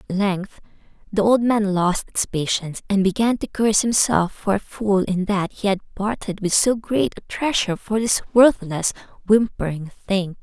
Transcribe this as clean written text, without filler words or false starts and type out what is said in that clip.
length, the old man lost its patience and began to curse himself for a fool in that he had parted with so great a treasure for this worthless, whimpering thing.